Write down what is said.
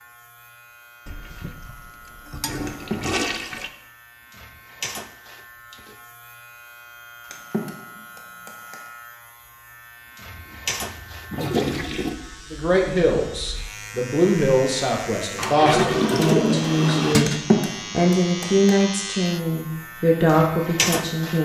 The Great Hills, the Blue Hills Southwest of Boston. And in a few nights' training, your dog will be catching game.